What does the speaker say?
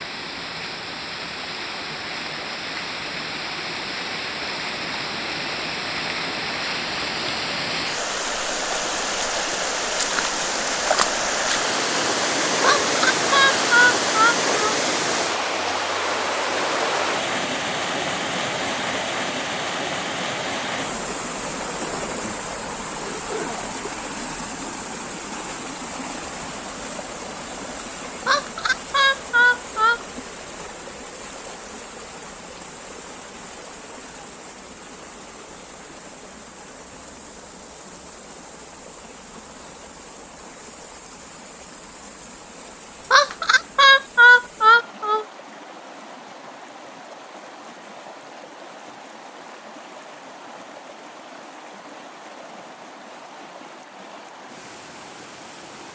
(no speech)